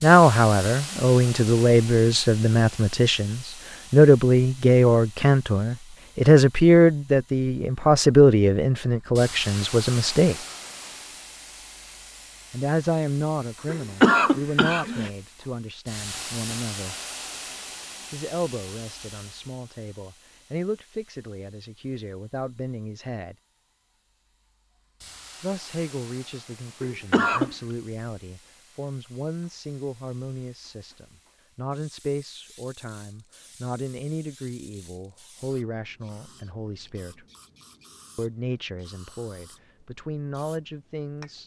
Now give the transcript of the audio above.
Now, however, owing to the labors of the mathematicians, notably Georg Cantor, it has appeared that the impossibility of infinite collections was a mistake. And as I am not a criminal, we were not made to understand one another. His elbow rested on a small table, and he looked fixedly at his accuser without bending his head. Thus Hegel reaches the conclusion that absolute reality forms one single harmonious system, not in space or time, not in any degree evil, wholly rational and wholly spiritual. The word nature is employed between knowledge of things